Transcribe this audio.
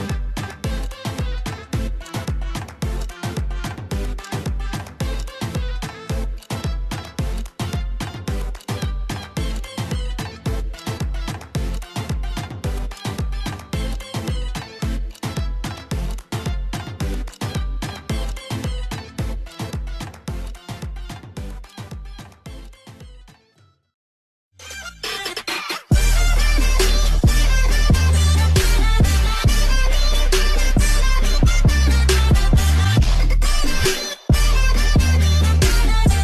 (no speech)